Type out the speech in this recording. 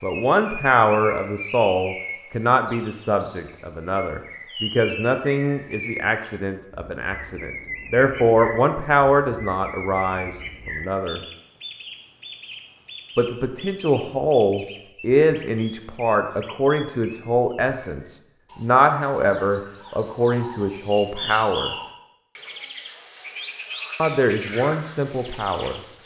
But one power of the soul cannot be the subject of another, because nothing is the accident of an accident. Therefore, one power does not arise from another. But the potential whole is in each part according to its whole essence, not, however, according to its whole power. There is one simple power,